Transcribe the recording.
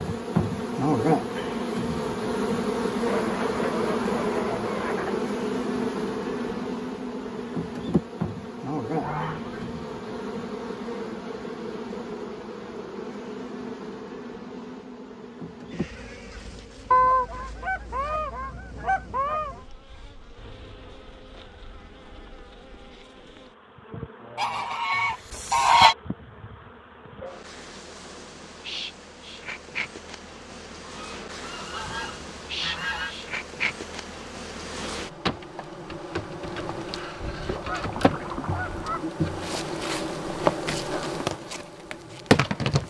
All right. All right.